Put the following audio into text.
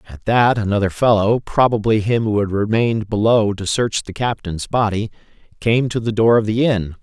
At that, another fellow, probably him who had remained below to search the captain's body, came to the door of the inn,